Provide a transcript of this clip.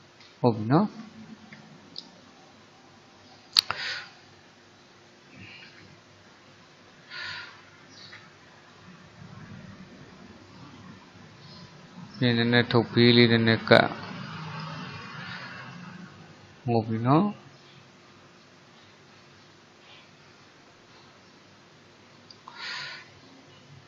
no? Nene thục pili nene ka no?